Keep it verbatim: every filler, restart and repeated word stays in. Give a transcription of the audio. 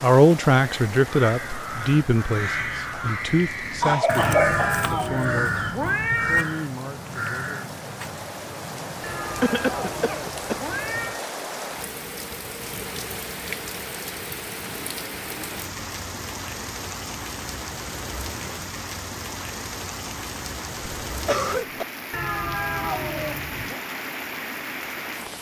Our old tracks are drifted up, deep in places, and toothed sarsaparillas that formed our four new marked.